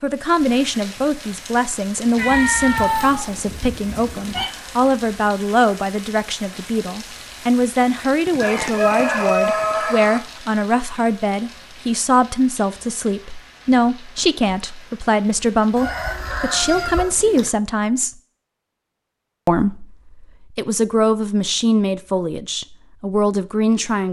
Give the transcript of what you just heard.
For the combination of both these blessings in the one simple process of picking oakum, Oliver bowed low by the direction of the beetle, and was then hurried away to a large ward, where, on a rough, hard bed, he sobbed himself to sleep. "No, she can't," replied Mr. Bumble, "but she'll come and see you sometimes." It was a grove of machine-made foliage, a world of green triangles